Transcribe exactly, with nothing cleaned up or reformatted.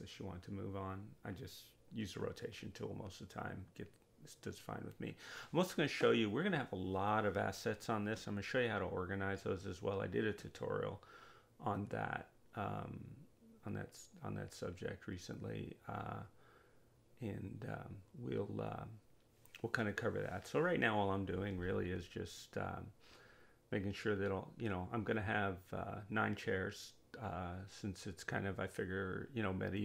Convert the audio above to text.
If she wanted to move on, I just use the rotation tool most of the time. Get That's fine with me. I'm also going to show you, we're going to have a lot of assets on this. I'm going to show you how to organize those as well. I did a tutorial on that um, on that on that subject recently, uh, and um, we'll uh, we'll kind of cover that. So right now, all I'm doing really is just um, making sure that I'll, you know, I'm going to have uh, nine chairs uh, since it's kind of, I figure, you know, medieval.